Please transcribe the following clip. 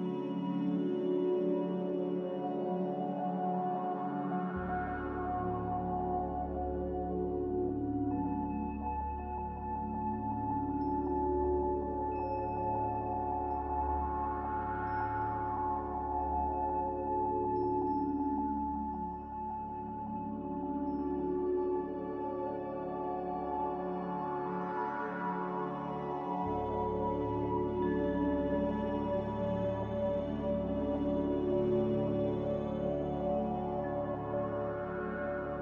(no speech)